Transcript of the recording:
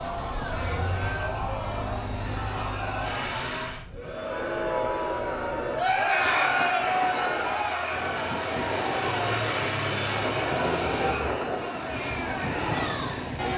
(no speech)